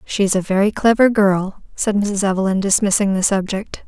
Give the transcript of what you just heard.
"She's a very clever girl," said Mrs. Evelyn, dismissing the subject.